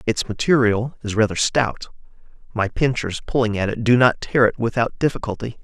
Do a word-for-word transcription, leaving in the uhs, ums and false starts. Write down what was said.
Its material is rather stout. My pincers pulling at it do not tear it without difficulty.